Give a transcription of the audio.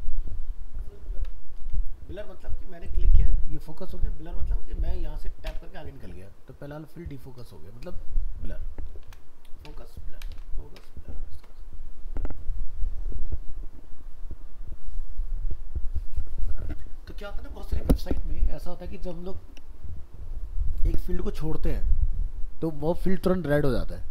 Blur मतलब कि मैंने क्लिक किया, ये फोकस हो गया। ब्लर मतलब कि मैं यहाँ से टैप करके आगे निकल गया, तो पहला फिल डिफोकस हो गया, मतलब blur, focus blur, focus blur. तो क्या होता है ना, बहुत सारी वेबसाइट में ऐसा होता है कि जब हम लोग एक फील्ड को छोड़ते हैं तो वो फील्ड तुरंत रेड हो जाता है।